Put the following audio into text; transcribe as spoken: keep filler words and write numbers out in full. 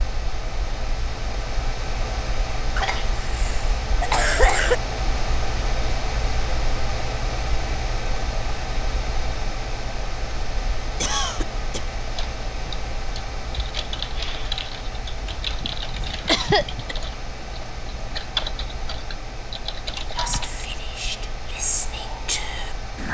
Just finished listening to